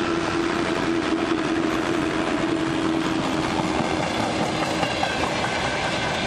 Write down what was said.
(no speech)